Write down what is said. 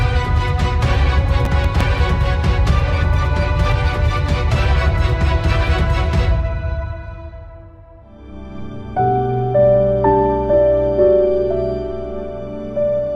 (no speech)